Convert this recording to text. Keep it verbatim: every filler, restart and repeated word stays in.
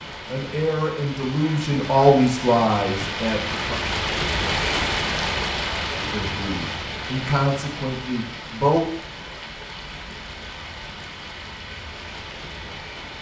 An error and delusion always lies at the root. And consequently, both